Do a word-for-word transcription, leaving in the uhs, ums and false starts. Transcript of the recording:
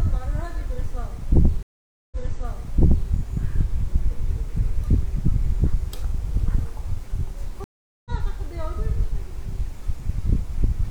(no speech)